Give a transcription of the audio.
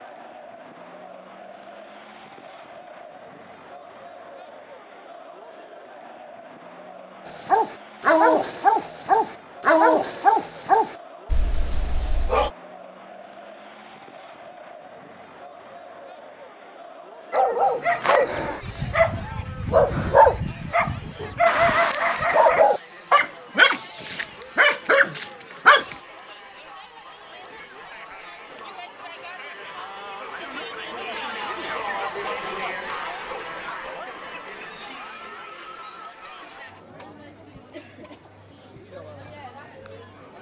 (no speech)